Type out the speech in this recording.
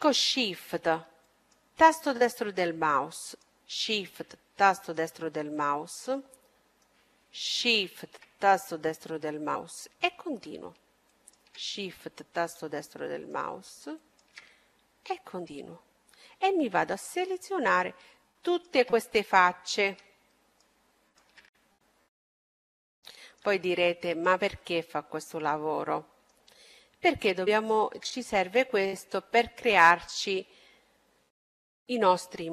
Clicco Shift, tasto destro del mouse, Shift, tasto destro del mouse, Shift, tasto destro del mouse e continuo. Shift, tasto destro del mouse e continuo. E mi vado a selezionare tutte queste facce. Poi direte, ma perché fa questo lavoro? Perché ci serve questo per crearci i nostri